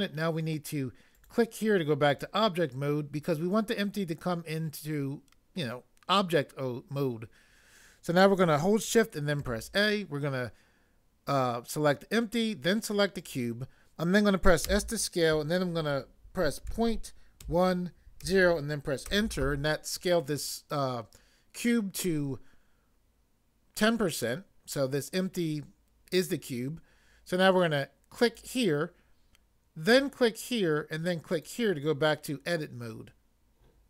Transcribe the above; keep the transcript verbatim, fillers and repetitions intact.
Now we need to click here to go back to object mode because we want the empty to come into, you know, object mode. So now we're going to hold shift and then press A. We're going to uh, select empty, then select the cube. I'm then going to press S to scale, and then I'm going to press zero point one zero and then press enter, and that scaled this uh, cube to ten percent. So this empty is the cube. So now we're going to click here, then click here, and then click here to go back to edit mode.